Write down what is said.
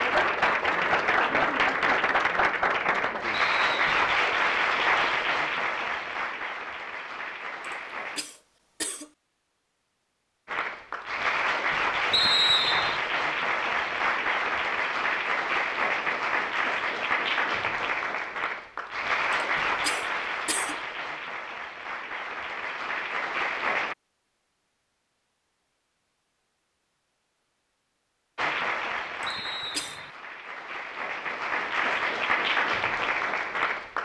(no speech)